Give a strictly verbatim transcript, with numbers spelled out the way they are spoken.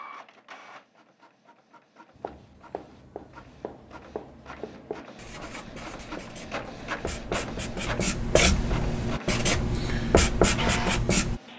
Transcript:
(no speech)